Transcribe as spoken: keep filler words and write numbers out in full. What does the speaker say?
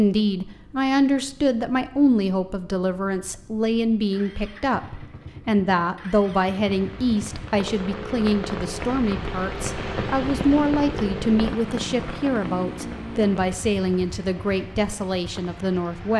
Indeed, I understood that my only hope of deliverance lay in being picked up, and that, though by heading east I should be clinging to the stormy parts, I was more likely to meet with a ship hereabouts than by sailing into the great desolation of the northwest.